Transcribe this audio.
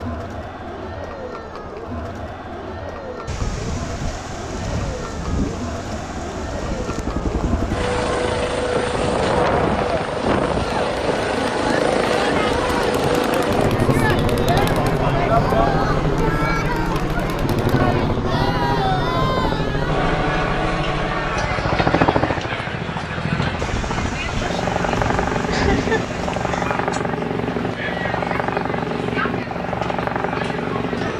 (no speech)